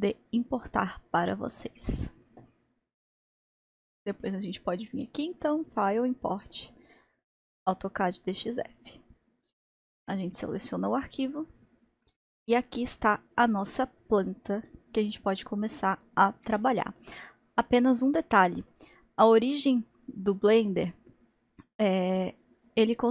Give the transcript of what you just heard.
de importar para vocês. Depois a gente pode vir aqui, então, File, Import, AutoCAD DXF. A gente seleciona o arquivo. E aqui está a nossa planta que a gente pode começar a trabalhar. Apenas um detalhe. A origem do Blender, ele